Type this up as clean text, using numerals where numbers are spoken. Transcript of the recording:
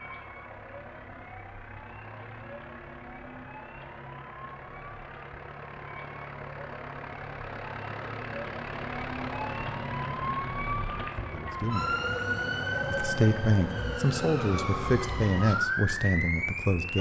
At the State Bank, some soldiers with fixed bayonets were standing at the closed gate.